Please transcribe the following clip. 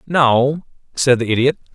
No, said the idiot.